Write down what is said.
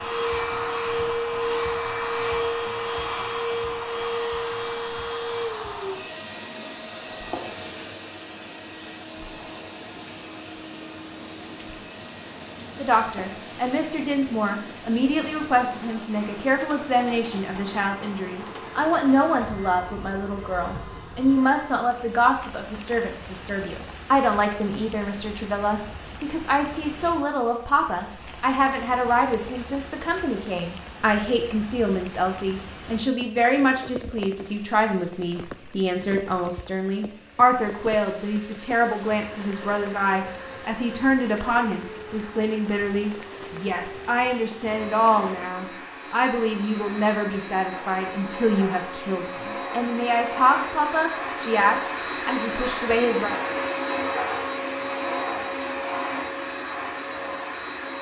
The doctor and Mr. Dinsmore immediately requested him to make a careful examination of the child's injuries. I want no one to love but my little girl, and you must not let the gossip of the servants disturb you. I don't like them either, Mr. Travilla, because I see so little of Papa. I haven't had a ride with him since the company came. I hate concealments, Elsie, and shall be very much displeased if you try them with me, he answered almost sternly. Arthur quailed beneath the terrible glance of his brother's eye as he turned it upon him, exclaiming bitterly, "Yes, I understand it all now. I believe you will never be satisfied until you have killed him." "And may I talk, Papa?" she asked, as he pushed away his rifle.